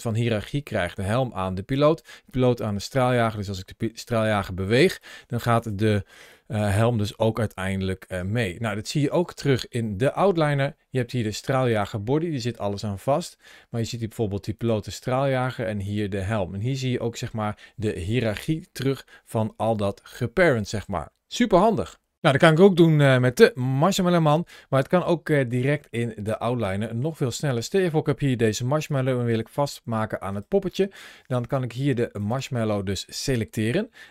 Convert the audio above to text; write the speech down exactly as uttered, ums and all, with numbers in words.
van hiërarchie krijgt. De helm aan de piloot, de piloot aan de straaljager. Dus als ik de straaljager beweeg, dan gaat de uh, helm dus ook uiteindelijk uh, mee. Nou, dat zie je ook terug in de outliner. Je hebt hier de straaljager body, die zit alles aan vast. Maar je ziet hier bijvoorbeeld die piloot, de straaljager en hier de helm. En hier zie je ook zeg maar de hiërarchie terug van al dat geparent, zeg maar. Super handig. Nou, dat kan ik ook doen uh, met de Marshmallow Man, maar het kan ook uh, direct in de outliner nog veel sneller. Stel je voor, ik heb hier deze marshmallow en wil ik vastmaken aan het poppetje. Dan kan ik hier de marshmallow dus selecteren.